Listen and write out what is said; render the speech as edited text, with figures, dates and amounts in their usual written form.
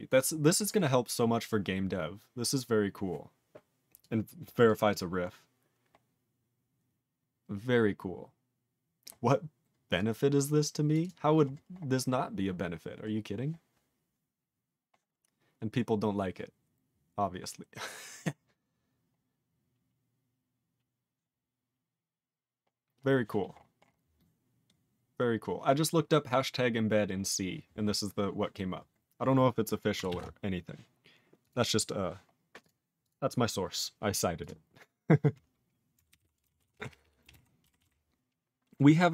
This is going to help so much for game dev. This is very cool. And verify it's a riff. Very cool. What benefit is this to me? How would this not be a benefit? Are you kidding? And people don't like it, obviously. Very cool. Very cool. I just looked up #embed in C, and this is what came up. I don't know if it's official or anything. That's just that's my source. I cited it. We have